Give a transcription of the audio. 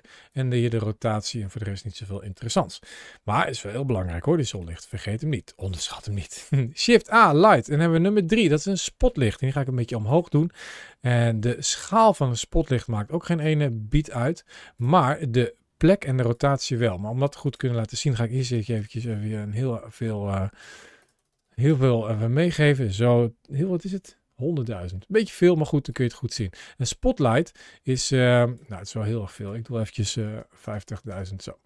En de rotatie en voor de rest niet zoveel interessants. Maar is wel heel belangrijk hoor, die zonlicht. Vergeet hem niet. Onderschat hem niet. Shift A, light. En dan hebben we nummer 3. Dat is een spotlicht. En die ga ik een beetje omhoog doen. En de schaal van een spotlicht maakt ook geen ene biet uit. Maar de plek en de rotatie wel. Maar om dat goed te kunnen laten zien, ga ik hier eventjes even heel veel even meegeven. Zo, wat is het? 100.000. Beetje veel, maar goed, dan kun je het goed zien. Een spotlight is, het is wel heel erg veel. Ik doe eventjes 50.000 zo.